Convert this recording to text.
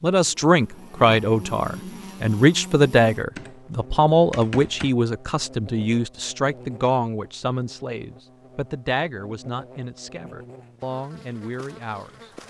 "Let us drink," cried Otar, and reached for the dagger, the pommel of which he was accustomed to use to strike the gong which summoned slaves. But the dagger was not in its scabbard. Long and weary hours